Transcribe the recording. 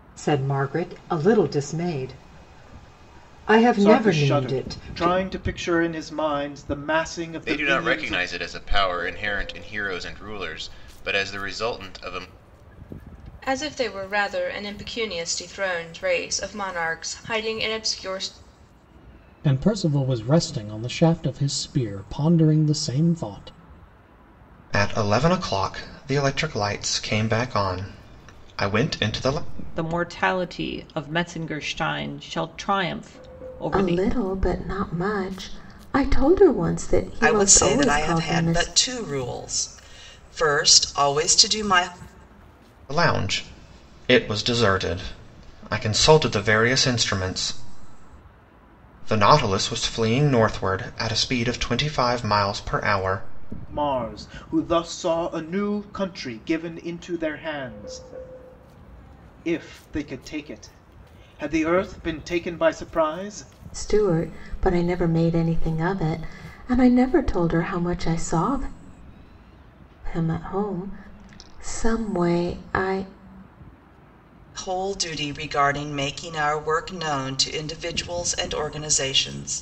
said Margaret, a little dismayed. "I have never named it." Trying to picture in his mind the massing of the... They do not recognize it as a power inherent in heroes and rulers, but as the resultant of a... As if they were rather an impecunious dethroned race of monarchs hiding in obscure... And Percival was resting on the shaft of his spear, pondering the same thought. At 11 o'clock, the electric lights came back on. I went into the... The mortality of Metzengerstein shall triumph over the... A little, but not much. I told her once that he I would say that I have had but 2 rules. First, always to do my... The lounge. It was deserted. I consulted the various instruments. The Nautilus was fleeing northward at a speed of 25 miles per hour. Mars, who thus saw a new country given into their hands. If they could take it. Had the Earth been taken by surprise? Stuart, but I never made anything of it, and I never told her how much I saw of him at home. Some way whole duty regarding making our work known to individuals and organizations.